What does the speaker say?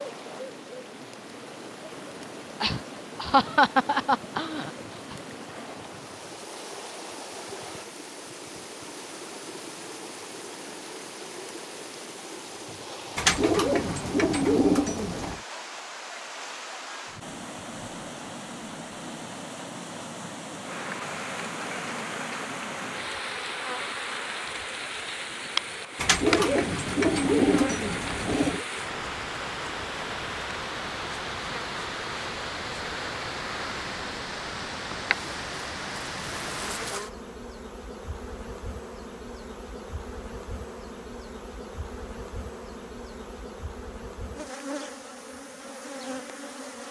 (no speech)